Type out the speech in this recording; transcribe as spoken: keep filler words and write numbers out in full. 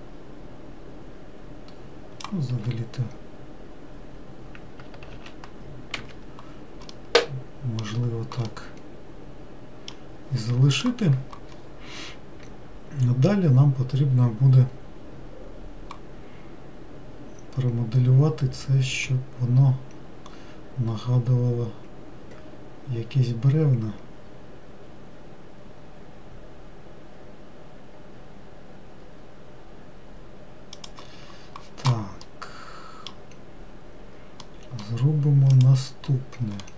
Задаліте. Можливо, так і залишити. А далі нам потрібно буде перемоделювати це, щоб воно нагадувало якісь бревна. Так, зробимо наступне.